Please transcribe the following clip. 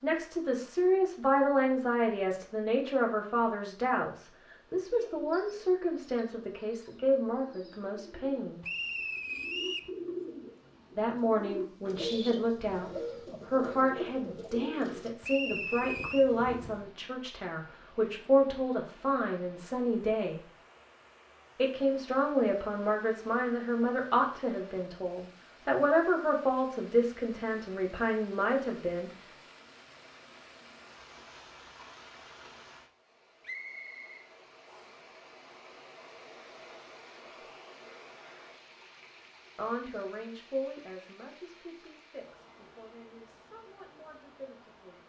Next to the serious vital anxiety as to the nature of her father's doubts, this was the one circumstance of the case that gave Margaret the most pain. That morning, when she had looked out, her heart had danced at seeing the bright, clear lights on the church tower, which foretold a fine and sunny day. It came strongly upon Margaret's mind that her mother ought to have been told that whatever her faults of discontent and repining might have been, on to arrange fully as much as could be fixed before they knew somewhat more definitively